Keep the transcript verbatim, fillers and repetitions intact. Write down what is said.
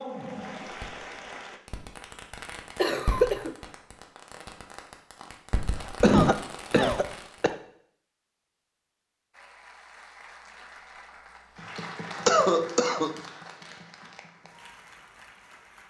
(no speech)